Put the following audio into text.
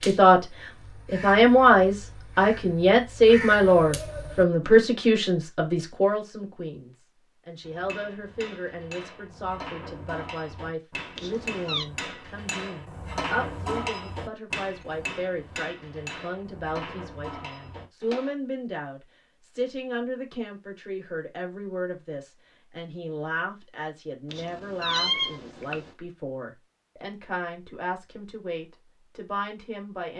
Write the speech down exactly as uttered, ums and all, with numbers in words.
He thought, "If I am wise, I can yet save my lord from the persecutions of these quarrelsome queens." And she held out her finger and whispered softly to the butterfly's wife, "Little woman, come here." Up flew the butterfly's wife, very frightened, and clung to Balki's white hand. Suleiman bin Daud, sitting under the camphor tree, heard every word of this, and he laughed as he had never laughed in his life before, and kind to ask him to wait, to bind him by